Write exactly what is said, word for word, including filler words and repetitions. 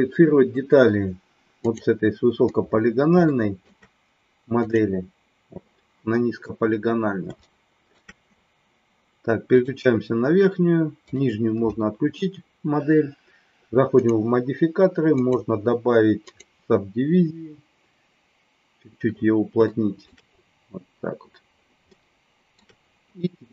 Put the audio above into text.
Проецировать детали вот с этой с высокополигональной модели на низкополигональную. Так, переключаемся на верхнюю. Нижнюю можно отключить модель. Заходим в модификаторы. Можно добавить сабдивизии. Чуть-чуть ее уплотнить. Вот так вот. И